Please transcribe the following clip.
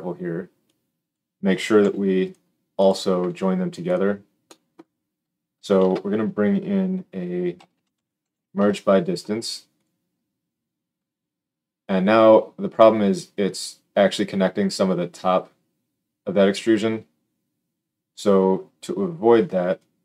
here. Make sure that we also join them together. So we're going to bring in a merge by distance. And now the problem is it's actually connecting some of the top of that extrusion. So to avoid that,